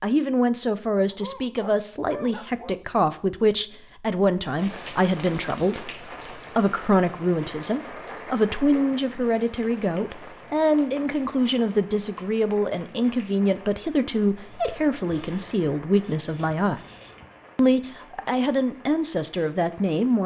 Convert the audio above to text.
I even went so far as to speak of a slightly hectic cough with which, at one time, I had been troubled, of a chronic rheumatism, of a twinge of hereditary gout, and, in conclusion, of the disagreeable and inconvenient but hitherto carefully concealed weakness of my eye. Only I had an ancestor of that name